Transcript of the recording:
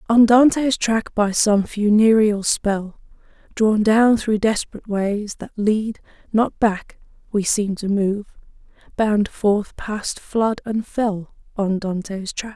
On Dante's track by some funereal spell, drawn down through desperate ways that lead, not back, we seem to move, bound forth past flood and fell on Dante's track.